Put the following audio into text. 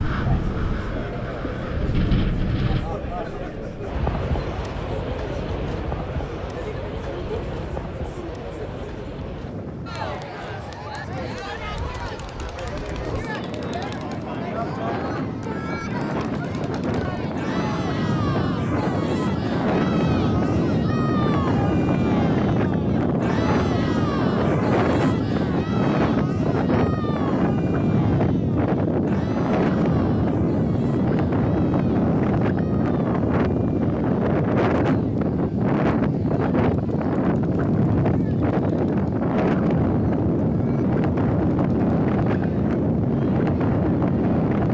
(no speech)